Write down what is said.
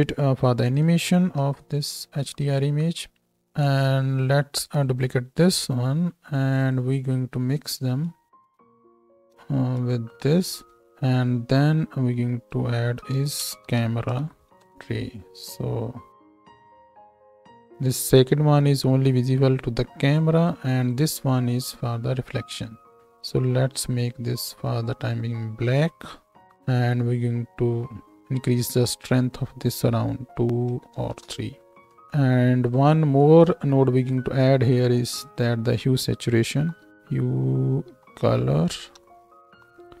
for the animation of this HDR image, and let's duplicate this one, and we're going to mix them with this, and then we're going to add is camera tray. So this second one is only visible to the camera, and this one is for the reflection. So let's make this for the time being black, and we're going to increase the strength of this around 2 or 3. And one more node we're going to add here is that the hue saturation, hue color,